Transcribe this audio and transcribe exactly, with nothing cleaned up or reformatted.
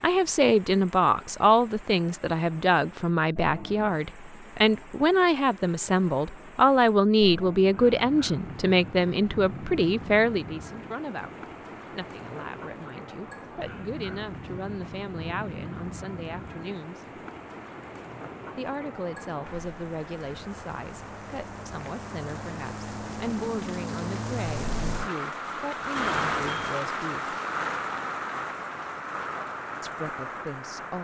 I have saved in a box all the things that I have dug from my backyard, and when I have them assembled, all I will need will be a good engine to make them into a pretty, fairly decent runabout. Nothing elaborate, mind you, but good enough to run the family out in on Sunday afternoons. The article itself was of the regulation size, cut somewhat thinner perhaps, and bordering on the gray and hue, but in boundary was blue. Spread the face all